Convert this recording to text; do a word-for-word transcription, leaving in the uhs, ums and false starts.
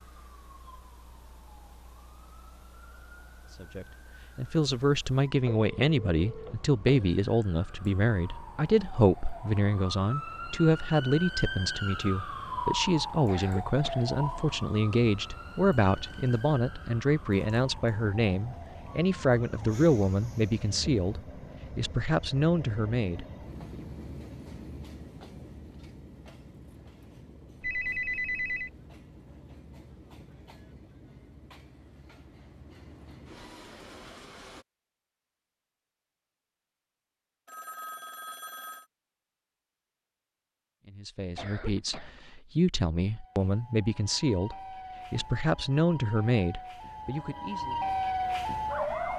Subject. And feels averse to my giving away anybody until baby is old enough to be married. I did hope, Veneering goes on, to have had Lady Tippins to meet you, but she is always in request and is unfortunately engaged. Whereabout, in the bonnet and drapery announced by her name, any fragment of the real woman may be concealed, is perhaps known to her maid. In his face, and repeats, "You tell me, woman may be concealed, is perhaps known to her maid, but you could easily..."